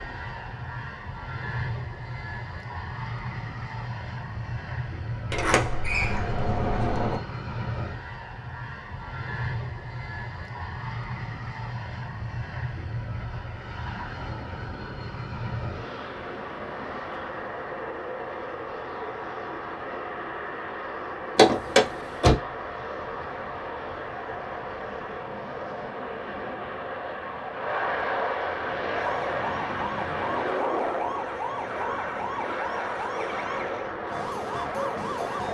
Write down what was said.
(no speech)